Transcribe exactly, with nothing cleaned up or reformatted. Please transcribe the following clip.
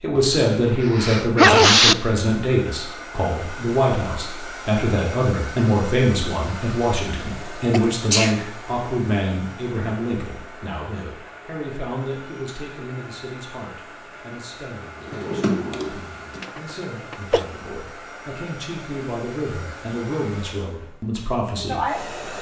It was said that he was at the residence of President Davis, called the White House, after that other and more famous one at Washington, in which the lank, awkward man Abraham Lincoln now lived. Harry found that he was taken into the city's heart, and a study considered the board. I came chiefly by the river and the wilderness road. Its prophecy. So I